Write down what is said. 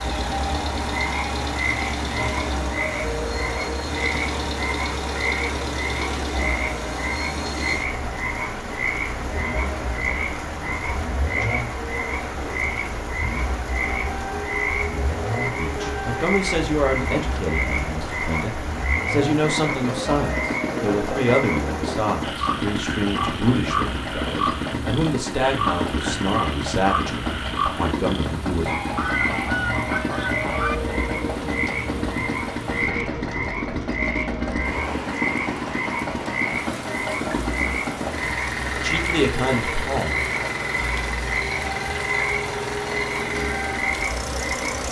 Montgomery says you are an educated man, Mr. Flint. Says you know something of science. There were 3 other men besides, green-streamed, brutish-looking fellows, at whom the staghound was snarling savagely. Montgomery, who was chiefly a kind of calm.